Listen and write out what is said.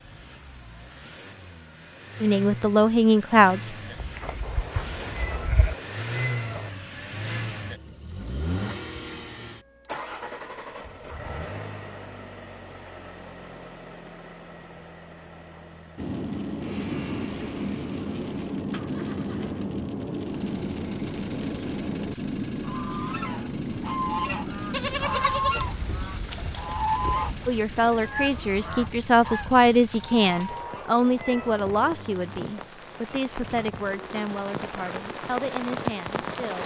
With the low-hanging clouds. Your fellow creatures, keep yourself as quiet as you can. Only think what a loss you would be. With these pathetic words, Sam Weller departed, held it in his hand, still,